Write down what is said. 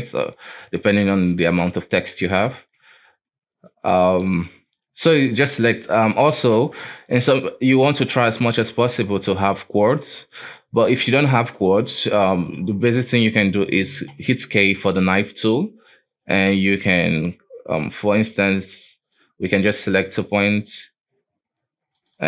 So depending on the amount of text you have. So you just select, also, and so you want to try as much as possible to have quotes. But if you don't have quotes, the basic thing you can do is hit K for the knife tool. And you can, for instance, we can just select 2 points